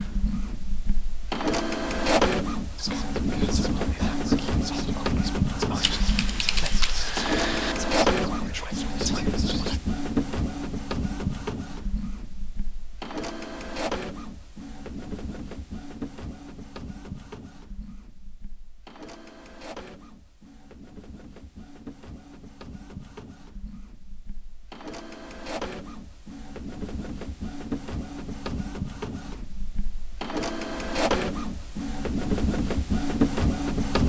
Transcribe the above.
(no speech)